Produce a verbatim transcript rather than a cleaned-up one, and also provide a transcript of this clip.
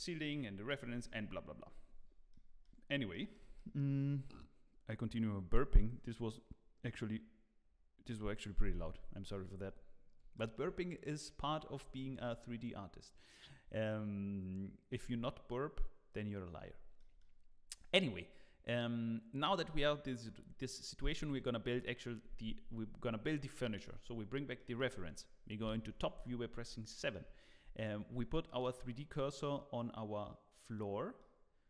ceiling and the reference and blah, blah, blah. Anyway, mm, I continue burping. This was actually, this was actually pretty loud. I'm sorry for that. But burping is part of being a three D artist. Um, if you not burp, then you're a liar. Anyway, um, now that we have this this situation, we're gonna build actually the we're gonna build the furniture. So we bring back the reference. We go into top view by pressing seven. Um, we put our three D cursor on our floor.